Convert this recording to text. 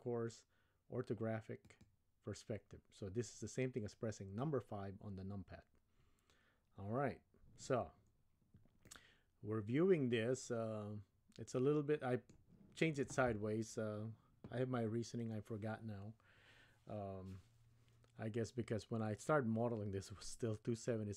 course, orthographic perspective. So this is the same thing as pressing number 5 on the numpad. All right, so we're viewing this. It's a little bit, I changed it sideways. I have my reasoning, I forgot now. I guess because when I started modeling this, it was still 270.